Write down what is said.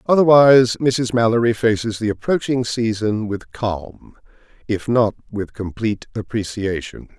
Otherwise, Mrs. Mallory faces the approaching season with calm, if not with complete appreciation.